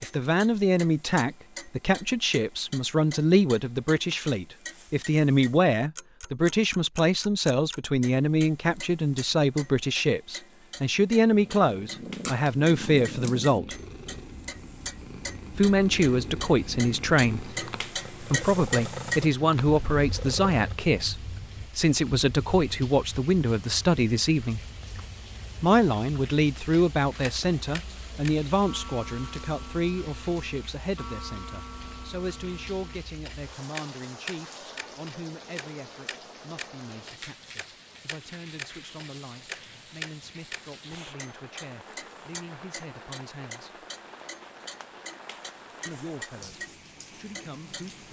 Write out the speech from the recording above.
If the van of the enemy tack, the captured ships must run to leeward of the British fleet. If the enemy wear, the British must place themselves between the enemy and captured and disabled British ships; and should the enemy close, I have no fear for the result. Fu Manchu has dacoits in his train, and probably it is one who operates the Zayat Kiss, since it was a dacoit who watched the window of the study this evening. My line would lead through about their centre, and the advance squadron to cut 3 or 4 ships ahead of their centre, so as to ensure getting at their commander-in-chief, on whom every effort must be made to capture. As I turned and switched on the light, Nayland Smith dropped limply into a chair, leaning his head upon his hands. One of your fellows, should he come,